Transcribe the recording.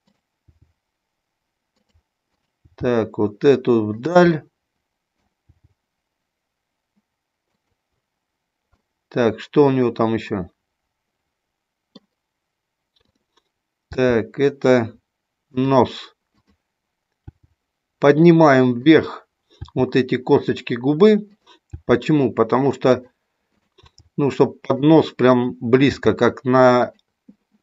Так, вот эту вдаль. Так, что у него там еще? Так, это нос. Поднимаем вверх вот эти косточки губы. Почему? Потому что, ну, чтобы под нос прям близко, как на